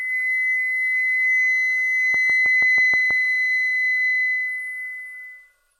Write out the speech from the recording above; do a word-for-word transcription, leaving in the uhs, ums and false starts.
(no speech)